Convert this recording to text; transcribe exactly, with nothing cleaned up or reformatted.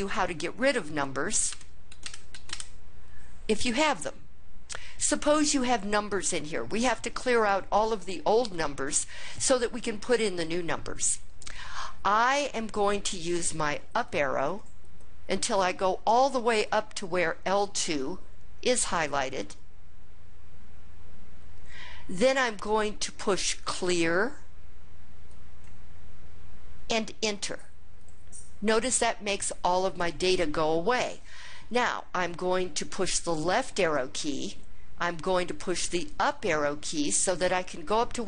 how to get rid of numbers if you have them. Suppose you have numbers in here. We have to clear out all of the old numbers so that we can put in the new numbers. I am going to use my up arrow until I go all the way up to where L two is highlighted. Then I'm going to push clear and enter. Notice that makes all of my data go away. Now I'm going to push the left arrow key. I'm going to push the up arrow key so that I can go up to